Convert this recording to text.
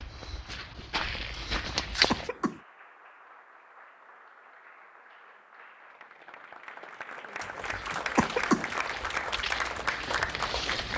(no speech)